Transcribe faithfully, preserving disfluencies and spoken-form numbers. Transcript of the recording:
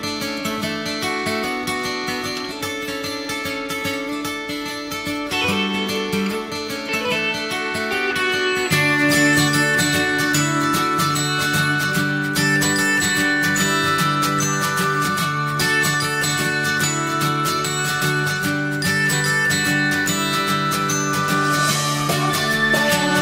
(no speech)